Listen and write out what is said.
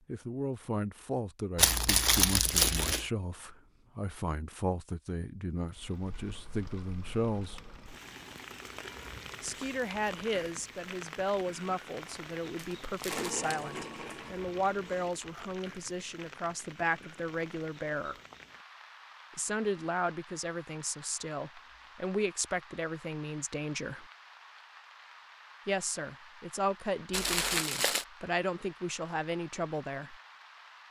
If the world find fault that I speak too much of myself, I find fault that they do not so much as think of themselves. Skeeter had his, but his bell was muffled so that it would be perfectly silent, and the water barrels were hung in position across the back of their regular bearer. It sounded loud because everything's so still, and we expect that everything means danger. Yes, sir, it's all cut deep into me, but I don't think we shall have any trouble there.